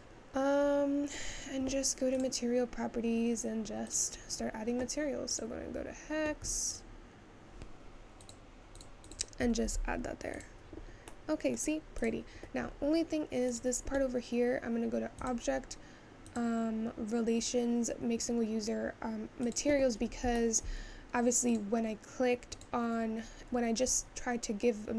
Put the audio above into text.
And just go to material properties and just start adding materials. So we're going to go to hex and just add that there. Okay, see, pretty. Now, only thing is this part over here, I'm going to go to object, relations, make single user, materials, because obviously when I just tried to give a